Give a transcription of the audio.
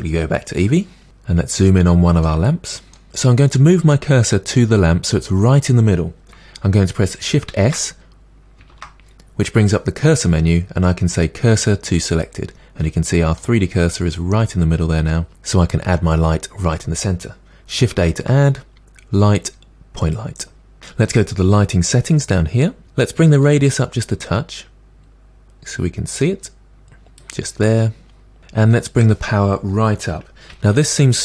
We go back to Eevee, and let's zoom in on one of our lamps. So I'm going to move my cursor to the lamp so it's right in the middle. I'm going to press Shift S, which brings up the cursor menu, and I can say cursor to selected. And you can see our 3D cursor is right in the middle there now, so I can add my light right in the center. Shift A to add, light, point light. Let's go to the lighting settings down here. Let's bring the radius up just a touch, so we can see it, just there. And let's bring the power right up. Now this seems